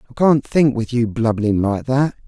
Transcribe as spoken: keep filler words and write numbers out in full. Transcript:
I can't think with you blubbering like that.